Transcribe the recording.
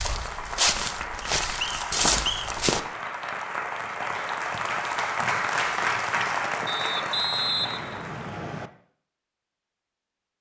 (no speech)